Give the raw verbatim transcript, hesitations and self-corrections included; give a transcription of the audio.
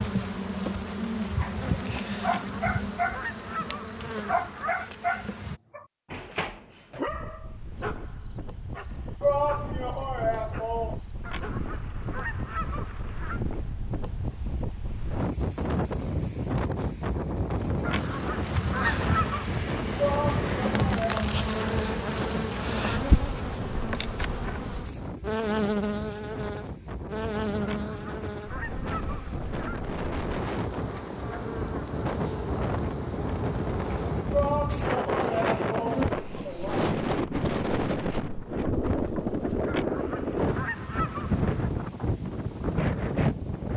(no speech)